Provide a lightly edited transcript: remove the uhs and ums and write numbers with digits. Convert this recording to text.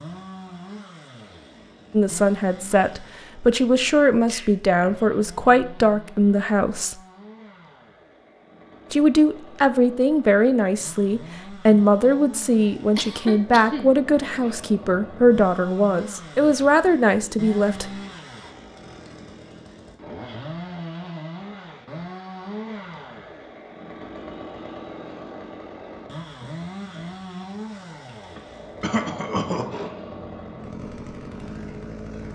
The sun had set, but she was sure it must be down, for it was quite dark in the house. She would do everything very nicely, and Mother would see when she came back what a good housekeeper her daughter was. It was rather nice to be left